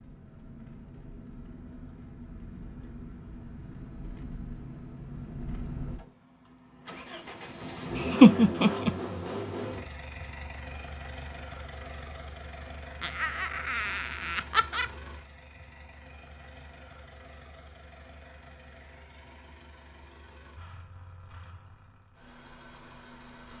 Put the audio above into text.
(no speech)